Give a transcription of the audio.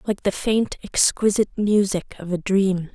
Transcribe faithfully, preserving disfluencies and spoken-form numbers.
like the faint, exquisite music of a dream.